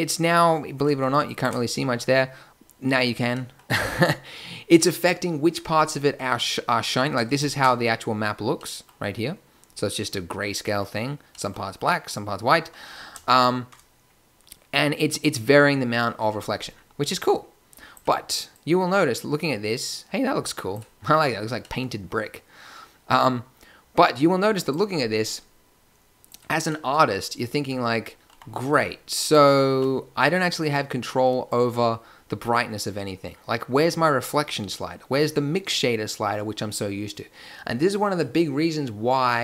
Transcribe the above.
It's now, believe it or not, you can't really see much there. Now you can. It's affecting which parts of it are shiny. Like this is how the actual map looks right here. So it's just a grayscale thing. Some parts black, some parts white. And it's varying the amount of reflection, which is cool. But you will notice, looking at this, hey, that looks cool. I like that. It looks like painted brick. But you will notice that looking at this, as an artist, you're thinking like, great, so I don't actually have control over the brightness of anything. Like, where's my reflection slider? Where's the mix shader slider, which I'm so used to? And this is one of the big reasons why